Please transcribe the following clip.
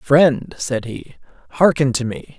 "Friend," said he, "hearken to me.